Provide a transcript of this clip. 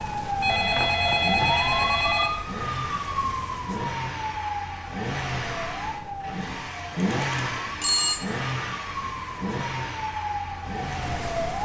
(no speech)